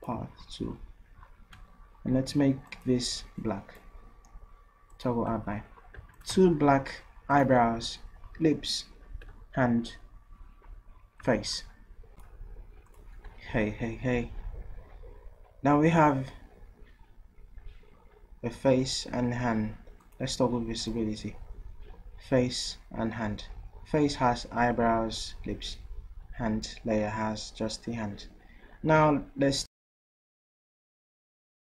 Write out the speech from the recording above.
path to, and let's make this black. Toggle outline, 2 black eyebrows, lips, and face. Hey. Now we have a face and hand. Let's toggle visibility. Face and hand. Face has eyebrows, lips. Hand layer has just the hand. Now let's